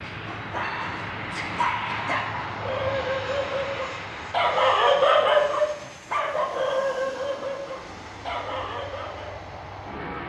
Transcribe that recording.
(no speech)